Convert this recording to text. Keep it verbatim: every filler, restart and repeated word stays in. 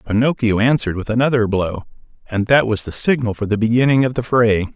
Pinocchio answered with another blow, and that was the signal for the beginning of the fray.